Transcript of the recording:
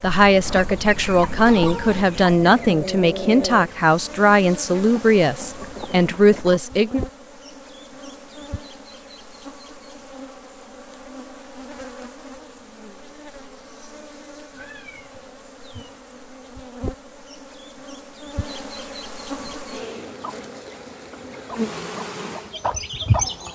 The highest architectural cunning could have done nothing to make Hintock House dry and salubrious, and ruthless ignorance.